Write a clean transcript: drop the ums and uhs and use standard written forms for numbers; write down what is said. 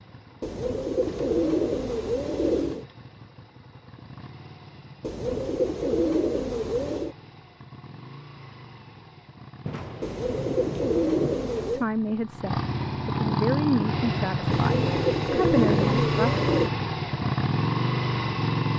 Time they had set, which was very neat and satisfying. Kind of an everyone's breath.